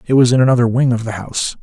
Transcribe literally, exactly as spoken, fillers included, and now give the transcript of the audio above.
It was in another wing of the house.